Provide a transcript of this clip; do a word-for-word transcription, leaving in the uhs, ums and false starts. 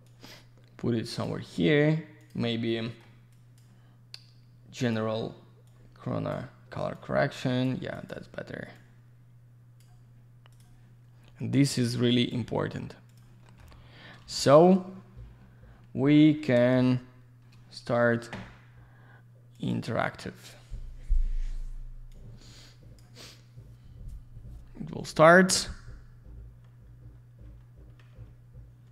put it somewhere here, maybe general Corona color correction. Yeah, that's better. And this is really important. So we can start interactive. It will start.